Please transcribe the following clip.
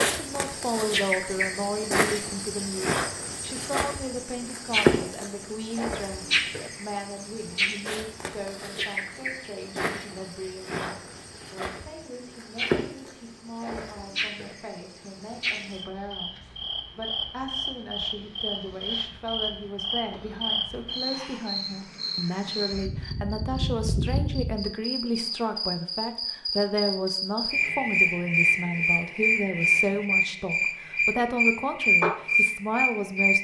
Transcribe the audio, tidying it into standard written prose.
could not follow daughter, annoyed to listen to the music. She saw near the painted carpet and the queen dressed man and women who moved, served and sang so strangely in that brilliant light. Her favourite, he noticed his small eyes on her face, her neck and her brow. But as soon as she turned away, she felt that he was there, behind, so close behind her. Naturally, and Natasha was strangely and agreeably struck by the fact that there was nothing formidable in this man about whom there was so much talk, but that on the contrary, his smile was most